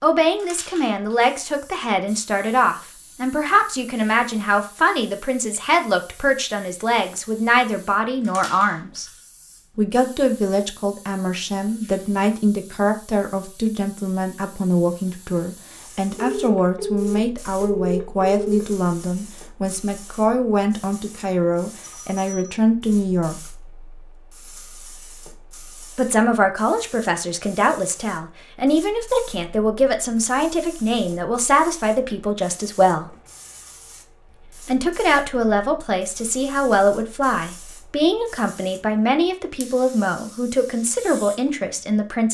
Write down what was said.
Obeying this command, the legs took the head and started off. And perhaps you can imagine how funny the prince's head looked perched on his legs with neither body nor arms. We got to a village called Amersham that night in the character of two gentlemen upon a walking tour, and afterwards we made our way quietly to London, whence McCoy went on to Cairo, and I returned to New York. But some of our college professors can doubtless tell, and even if they can't, they will give it some scientific name that will satisfy the people just as well. And took it out to a level place to see how well it would fly, being accompanied by many of the people of Mo, who took considerable interest in the prince's